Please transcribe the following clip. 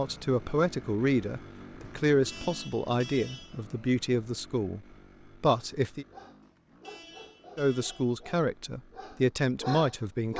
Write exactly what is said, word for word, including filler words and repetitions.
to a poetical reader the clearest possible idea of the beauty of the school. But if the show the school's character, the attempt might have been